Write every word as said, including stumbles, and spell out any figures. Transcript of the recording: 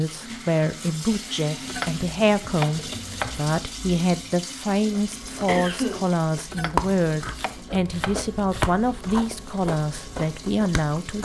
were a boot jack and a hair comb, but he had the finest false collars in the world, and it is about one of these collars that we are now to